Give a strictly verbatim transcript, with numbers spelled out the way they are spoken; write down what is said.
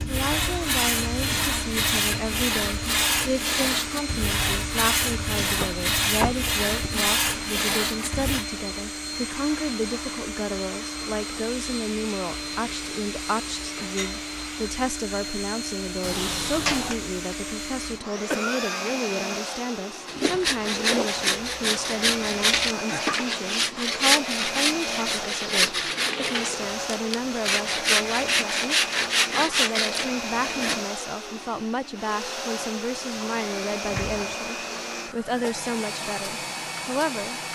The larger environment to see each other every day. We exchanged confidences, laughed and cried together, read, wrote, walked, visited, and studied together. We conquered the difficult gutturals, like those in the numeral acht und achtzig, the test of our pronouncing abilities, so completely that the professor told us a native really would understand us. Sometimes an Englishman, who was studying our national institution, would call upon a friendly talk with us at work. It pleased us that a number of us were white dresses, also that I turned back into myself and felt much abashed when some verses of mine were read by the editor, with others so much better. However,